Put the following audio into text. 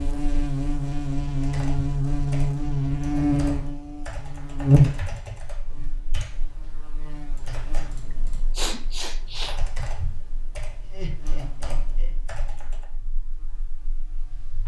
(no speech)